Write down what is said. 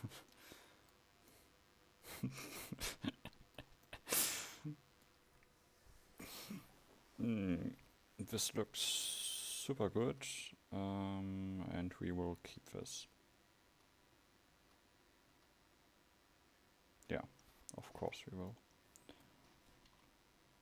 This looks super good, and we will keep this. Yeah, of course we will.